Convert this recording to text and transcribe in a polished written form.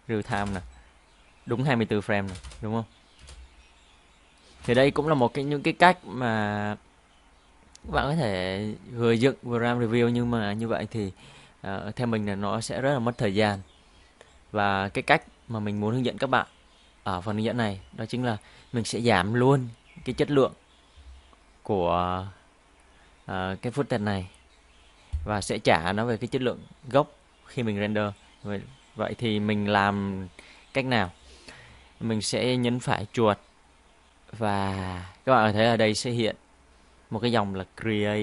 real time nè, đúng 24 frame nè, đúng không? Thì đây cũng là một những cái cách mà các bạn có thể vừa dựng vừa làm review, nhưng mà như vậy thì theo mình là nó sẽ rất là mất thời gian. Và cái cách mà mình muốn hướng dẫn các bạn ở phần hướng dẫn này đó chính là mình sẽ giảm luôn cái chất lượng của cái footage này và sẽ trả nó về cái chất lượng gốc khi mình render. Vậy thì mình làm cách nào? Mình sẽ nhấn phải chuột và các bạn thấy ở đây sẽ hiện một cái dòng là create.